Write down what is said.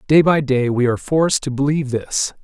Day by day we are forced to believe this.